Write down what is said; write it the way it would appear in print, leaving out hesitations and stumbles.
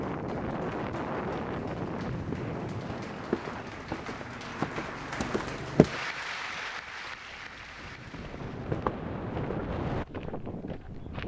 (no speech)